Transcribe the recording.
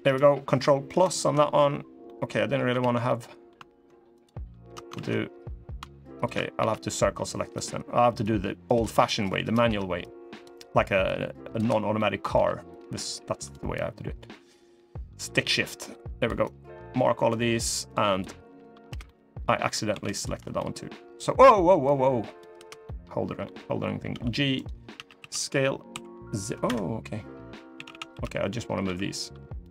There we go. Control plus on that one. Okay, I didn't really want to have to do. Okay, I'll have to circle select this then. I'll have to do the old-fashioned way, the manual way, like a non-automatic car. That's the way I have to do it. Stick shift. There we go. Mark all of these, and I accidentally selected that one too. So whoa. Hold on thing. G scale. Oh, okay. Okay, I just want to move these.